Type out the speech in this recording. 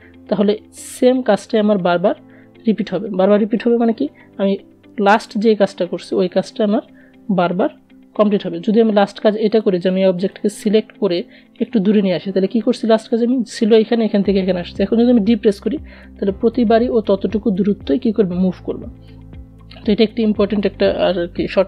তাহলে সেম কাজটাই আমার বারবার রিপিট হবে। বারবার রিপিট হবে মানে কি, আমি লাস্ট যে কাজটা করছি ওই কাজটা আমার বারবার কমপ্লিট হবে। যদি আমি লাস্ট কাজ এটা করি যে আমি অবজেক্টকে সিলেক্ট করে একটু দূরে নিয়ে আসি, তাহলে কী করছি, লাস্ট কাজ আমি ছিল এখানে, এখান থেকে এখানে আসছে। এখন যদি আমি ডি প্রেস করি তাহলে প্রতিবারই ও ততটুকু দূরত্বই কী করবে, মুভ করবে। তো এটা একটি ইম্পর্টেন্ট একটা আর কি শর্ট